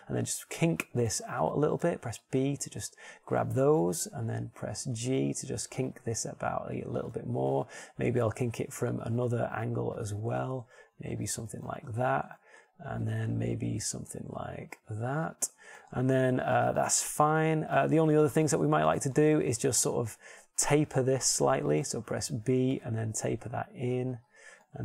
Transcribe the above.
and then just kink this out a little bit. Press B to just grab those, and then press G to just kink this about a little bit more. Maybe I'll kink it from another angle as well, maybe something like that, and then maybe something like that, and then that's fine. The only other things that we might like to do is just sort of taper this slightly, so press B and then taper that in.